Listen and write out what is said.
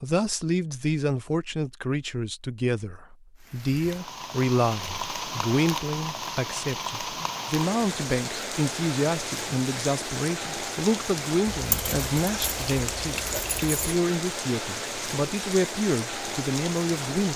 Thus lived these unfortunate creatures together. Deer relied, Gwynplaine accepted. The mountebank, enthusiastic and exasperated, looked at Gwynplaine and gnashed their teeth to appear in the theatre. But it reappeared to the memory of Gwynplaine